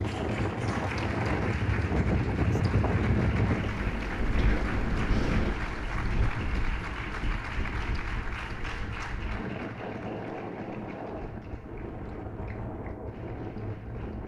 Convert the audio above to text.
(no speech)